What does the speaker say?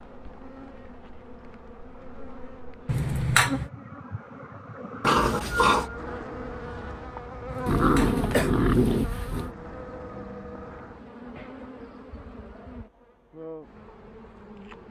(no speech)